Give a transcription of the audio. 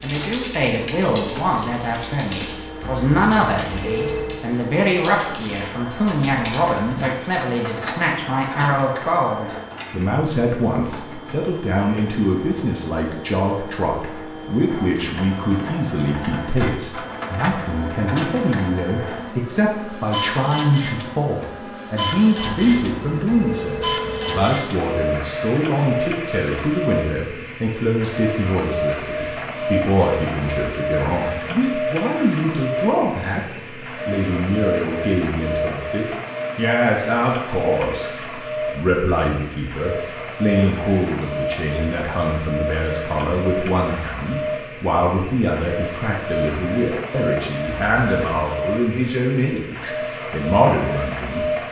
And they do say that Will was at our tourney was none other, indeed, than the very rough-ear from whom young Robin so cleverly did snatch my arrow of gold. The mouse at once settled down into a business-like jog-trot, with which we could easily keep pace. Nothing can be heavy, you know, except by trying to fall, and being prevented from doing so. Vice Warden stole on tiptoe to the window and closed it noiselessly, before he ventured to go on. With one little drawback, Lady Muriel gaily interrupted. Yes, of course, replied the keeper, laying hold of the chain that hung from the bear's collar with one hand, while with the other he cracked a little whip, and a marvel in his own age. In modern London,